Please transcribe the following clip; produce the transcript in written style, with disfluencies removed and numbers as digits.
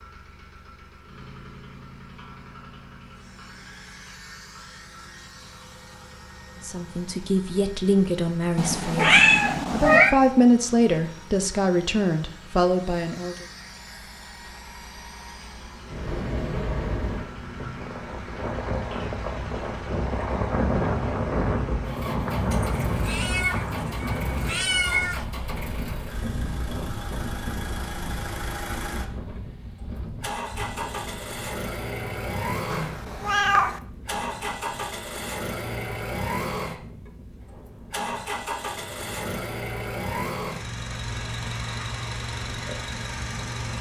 Something to give yet lingered on Mary's face. About 5 minutes later, Deskai returned, followed by an elder.